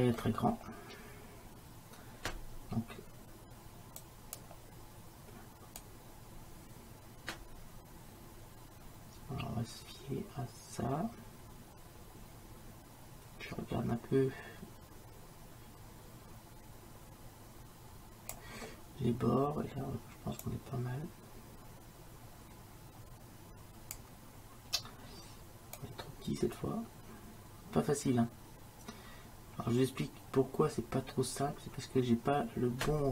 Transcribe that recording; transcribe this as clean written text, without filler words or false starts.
notre écran. Donc, on va se fier à ça. Je regarde un peu les bords, et là je pense qu'on est pas mal. On est trop petit cette fois. Pas facile, hein. Alors je vous explique pourquoi c'est pas trop simple, c'est parce que j'ai pas le bon